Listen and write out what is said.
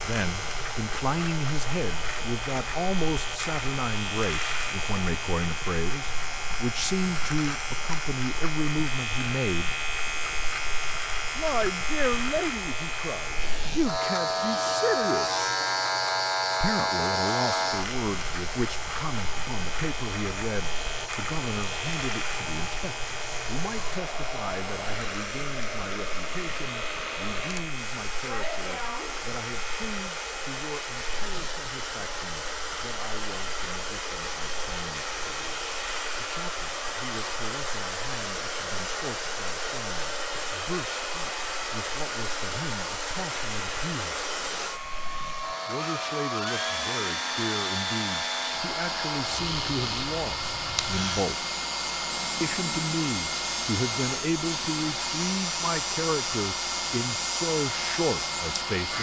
Then, inclining his head with that almost saturnine grace, if one may coin a phrase, which seemed to accompany every movement he made, "My dear lady," he cried, "you can't be serious!" Apparently at a loss for words with which to comment upon the paper he had read, the Governor handed it to the inspector, who might testify that I had regained my reputation, redeemed my character, that I had proved to your entire satisfaction that I was the magician I claimed to be. The chaplain, who was caressing a hand which had been scorched by the flame, burst out with what was to him a passionate appeal. Warder Slater looked very queer indeed. He actually seemed to have lost in bulk. In addition to me, to have been able to retrieve my character in so short a space